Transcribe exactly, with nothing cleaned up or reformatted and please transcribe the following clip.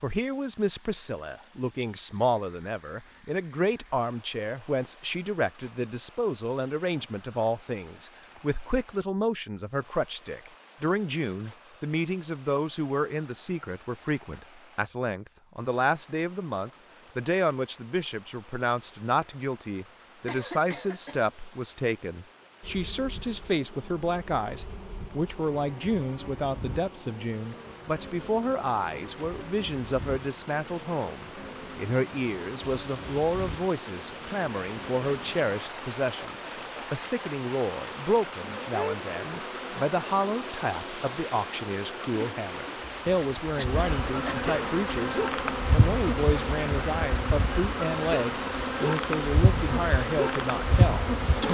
For here was Miss Priscilla, looking smaller than ever, in a great armchair whence she directed the disposal and arrangement of all things, with quick little motions of her crutch-stick. During June, the meetings of those who were in the secret were frequent. At length, on the last day of the month, the day on which the bishops were pronounced not guilty, the decisive step was taken. She searched his face with her black eyes, which were like June's without the depths of June. But before her eyes were visions of her dismantled home. In her ears was the roar of voices clamoring for her cherished possessions, a sickening roar broken, now and then, by the hollow tap of the auctioneer's cruel hammer. Hale was wearing riding boots and tight breeches, and one of the boys ran his eyes up boot and leg, and if they were lifted higher, Hale could not tell.